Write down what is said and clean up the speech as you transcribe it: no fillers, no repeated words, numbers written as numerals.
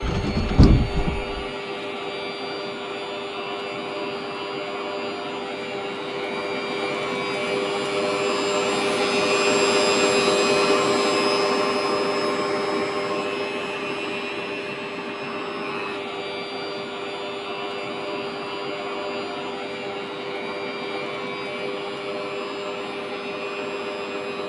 (no speech)